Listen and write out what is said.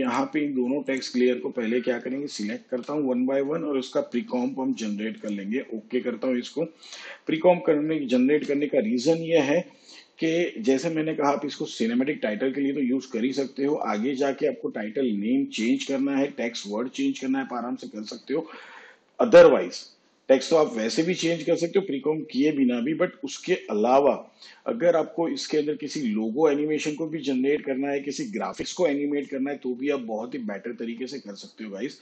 यहाँ पे इन दोनों टेक्स्ट लेयर को पहले क्या करेंगे, सिलेक्ट करता हूँ 1 by 1 और उसका प्रीकॉम्प हम जनरेट कर लेंगे। ओके करता हूँ इसको। प्रीकॉम्प जनरेट करने का रीजन ये है कि जैसे मैंने कहा आप इसको सिनेमैटिक टाइटल के लिए तो यूज कर ही सकते हो, आगे जाके आपको टाइटल नेम चेंज करना है, टेक्स्ट वर्ड चेंज करना है, आराम से कर सकते हो। अदरवाइज टेक्स्ट तो आप वैसे भी चेंज कर सकते हो प्रीकॉम्प किए बिना भी, बट उसके अलावा अगर आपको इसके अंदर किसी लोगो एनिमेशन को भी जनरेट करना है, किसी ग्राफिक्स को एनिमेट करना है, तो भी आप बहुत ही बेटर तरीके से कर सकते हो गाइस।